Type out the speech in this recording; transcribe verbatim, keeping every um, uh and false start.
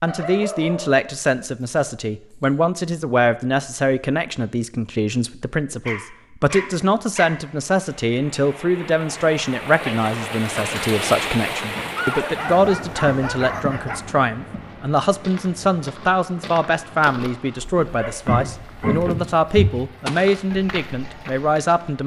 and to these the intellect assents of necessity, when once it is aware of the necessary connection of these conclusions with the principles. But it does not assent of necessity until through the demonstration it recognises the necessity of such connection, but that God is determined to let drunkards triumph, and the husbands and sons of thousands of our best families be destroyed by this vice, in order that our people, amazed and indignant, may rise up and